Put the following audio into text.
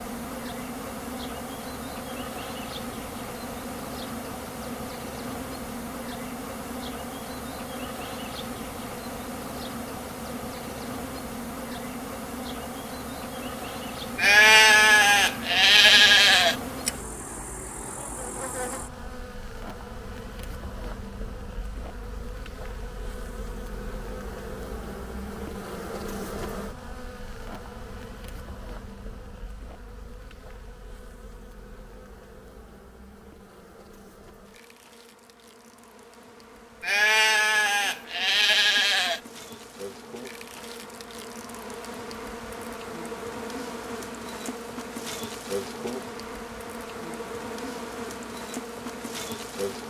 That's cool.